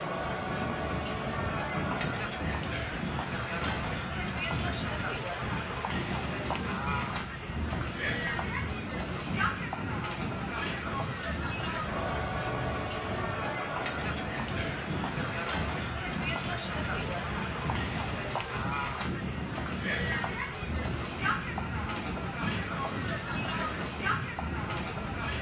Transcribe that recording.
(no speech)